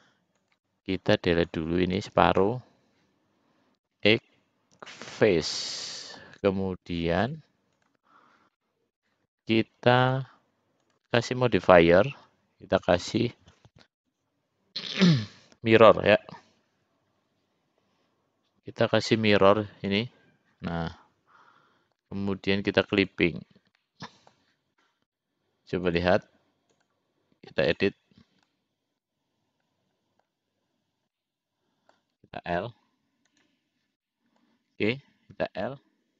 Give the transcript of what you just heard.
Kita delete dulu ini separuh. Face. Kemudian kita kasih modifier. Kita kasih mirror ya. Kita kasih mirror ini. Nah, kemudian kita clipping. Coba lihat. Kita edit. Kita L. Oke, kita L.